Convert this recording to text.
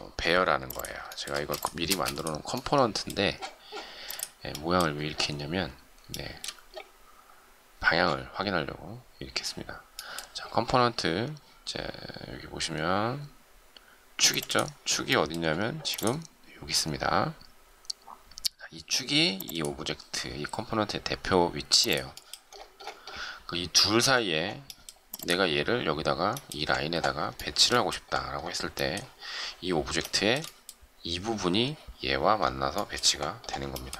배열하는 거예요. 제가 이걸 미리 만들어 놓은 컴포넌트인데 모양을 왜 이렇게 했냐면 방향을 확인하려고 이렇게 했습니다. 자, 컴포넌트 여기 보시면 축 있죠? 축이 어디냐면 지금 여기 있습니다. 이 축이 이 오브젝트, 이 컴포넌트의 대표 위치예요. 이 둘 사이에 내가 얘를 여기다가 이 라인에다가 배치를 하고 싶다라고 했을 때 이 오브젝트의 이 부분이 얘와 만나서 배치가 되는 겁니다.